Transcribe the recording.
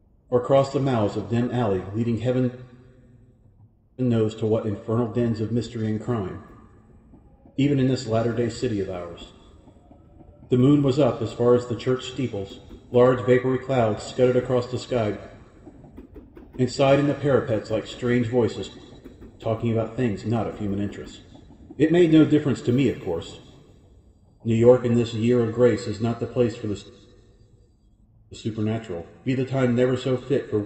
or cross the mouths of dim alley leading heaven knows to what infernal dens of mystery and crime, even in this latter-day city of ours. The moon was up as far as the church steeples. Large vapory clouds scudded across the sky and sighed in the parapets like strange voices talking about things not of human interest. It made no difference to me, of course. New York in this year of grace is not the place for the supernatural, be the time never so fit for